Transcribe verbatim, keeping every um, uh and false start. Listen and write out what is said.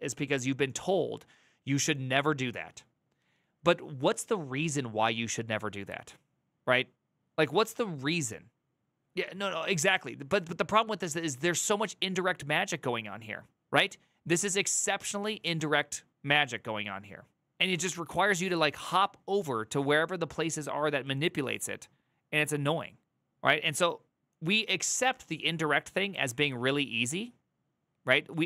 is because you've been told you should never do that. But what's the reason why you should never do that, right? Like, what's the reason? Yeah, no, no, exactly. But, but the problem with this is there's so much indirect magic going on here, right? This is exceptionally indirect magic going on here. And it just requires you to, like, hop over to wherever the places are that manipulates it, and it's annoying, right? And so we accept the indirect thing as being really easy, right? We